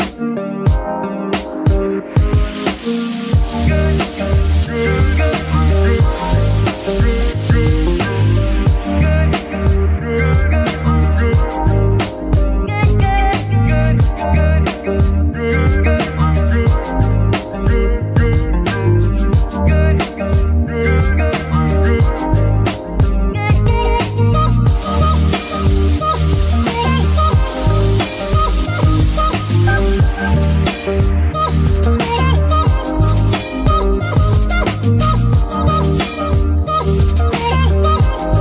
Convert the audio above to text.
(no speech)